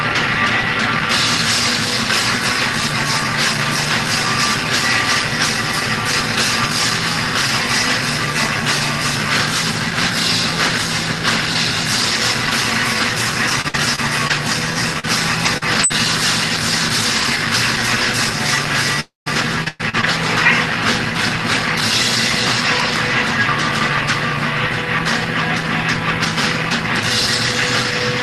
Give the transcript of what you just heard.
(no speech)